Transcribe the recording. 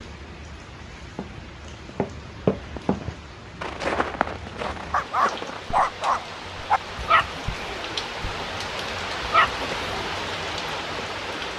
(no speech)